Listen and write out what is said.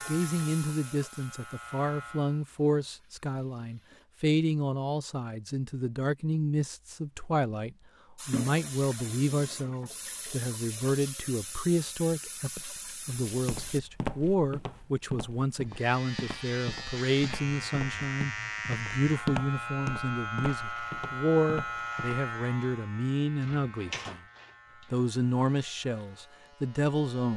gazing into the distance at the far-flung forest skyline fading on all sides into the darkening mists of twilight, we might well believe ourselves to have reverted to a prehistoric epoch of the world's history. War, which was once a gallant affair of parades in the sunshine, of beautiful uniforms and of music. War, they have rendered a mean and ugly thing. Those enormous shells, the devil's own,